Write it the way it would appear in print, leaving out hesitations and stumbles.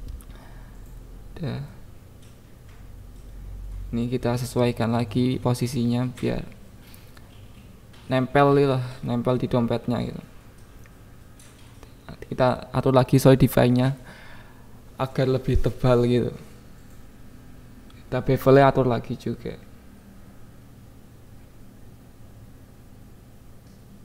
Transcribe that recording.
Ini kita sesuaikan lagi posisinya biar nempel di dompetnya gitu. Kita atur lagi solidify-nya agar lebih tebal gitu. Kita bevelnya atur lagi juga.